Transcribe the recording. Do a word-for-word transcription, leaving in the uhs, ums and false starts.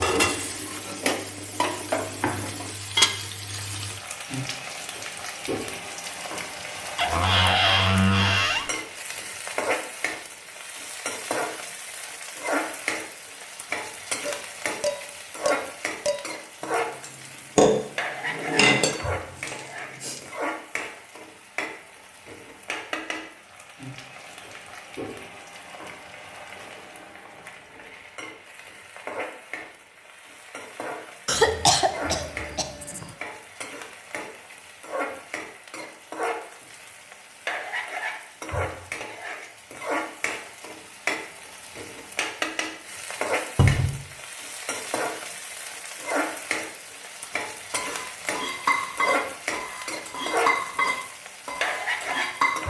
(no speech)